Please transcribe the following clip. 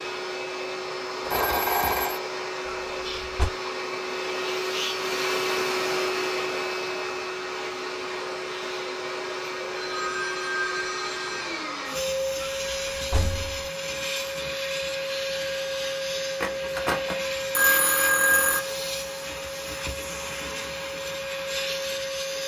(no speech)